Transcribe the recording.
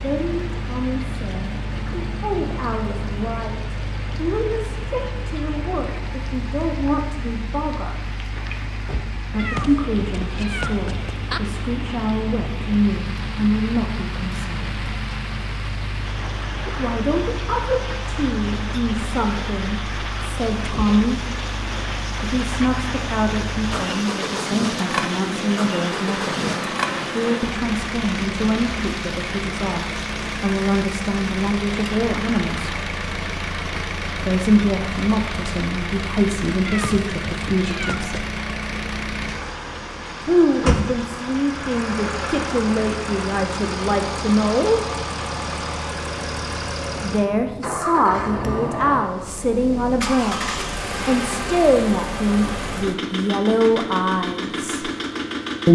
Then Tommy said the old owl was right, and we must stick to the wood if we don't want to be boggart. At the conclusion of his story, the screech owl wept anew and would not be consoled. "Why don't the other two do something?" said Tommy. But he snuffed the powdered people and at the same time announcing the words messages. He will be transformed into any creature that he desires, and will understand the language of all animals. Those in the earth mocked at him, and he hastened in pursuit of the fugitives. "Who has been sleeping the chicken lately, I should like to know?" There he saw the old owl sitting on a branch and staring at him with yellow eyes.